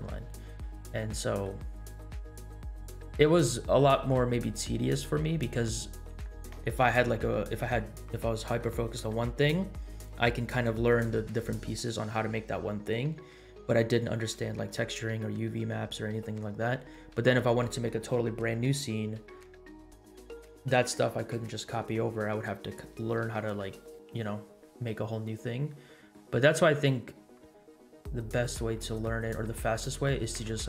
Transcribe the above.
line. And so it was a lot more maybe tedious for me, because if I was hyper focused on one thing, I can kind of learn the different pieces on how to make that one thing, but I didn't understand like texturing or UV maps or anything like that. But then if I wanted to make a totally brand new scene, that stuff I couldn't just copy over. I would have to learn how to, like, you know, make a whole new thing. But that's why I think the best way to learn it, or the fastest way, is to just